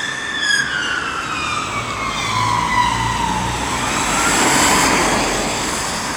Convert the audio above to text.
(no speech)